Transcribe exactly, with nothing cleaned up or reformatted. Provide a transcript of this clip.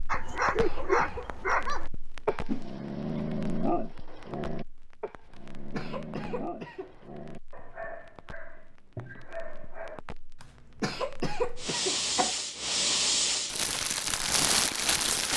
(no speech)